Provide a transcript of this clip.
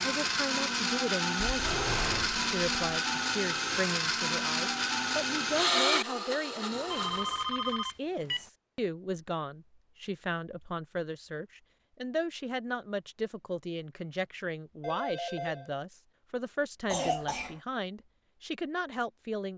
I will try not to do it anymore, she replied, tears springing to her eyes. But you don't know how very annoying Miss Stevens is. Hugh was gone, she found upon further search, and though she had not much difficulty in conjecturing why she had thus, for the first time, been left behind, she could not help feeling